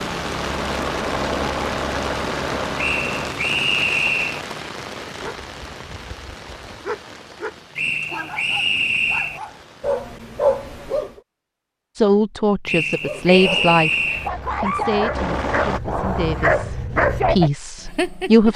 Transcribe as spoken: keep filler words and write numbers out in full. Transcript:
Soul tortures of a slave's life, and say to Mister Jefferson Davis, peace. You have